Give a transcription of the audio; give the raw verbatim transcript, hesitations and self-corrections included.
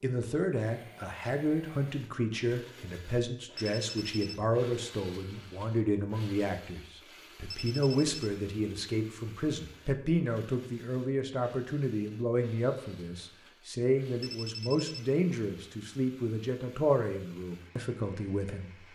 In the third act, a haggard, hunted creature in a peasant's dress which he had borrowed or stolen wandered in among the actors. Peppino whispered that he had escaped from prison. Peppino took the earliest opportunity of blowing me up for this, saying that it was most dangerous to sleep with a jettatore in the room. Difficulty with him.